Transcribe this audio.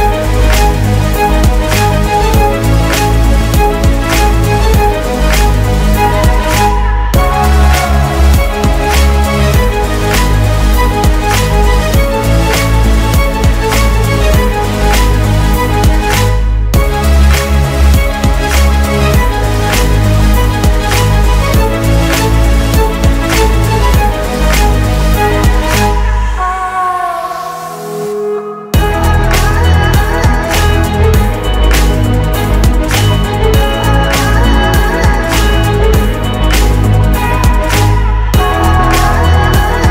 (no speech)